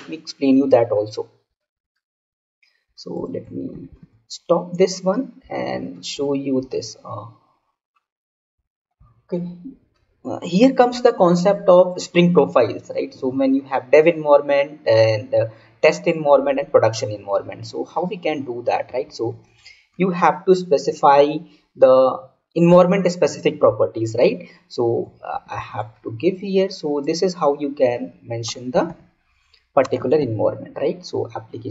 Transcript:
me explain you that also. So let me stop this one and show you this. Okay, here comes the concept of Spring profiles, right? So when you have dev environment and test environment and production environment, so how we can do that, right? So you have to specify the environment specific properties, right? So I have to give here, so this is how you can mention the particular environment, right? So application